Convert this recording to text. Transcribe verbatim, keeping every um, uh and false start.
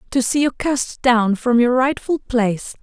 to see you cast down from your rightful place